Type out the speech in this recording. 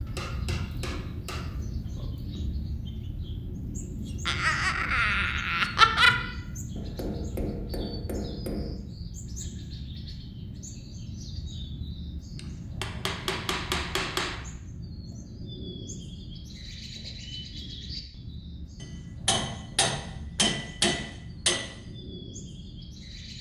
(no speech)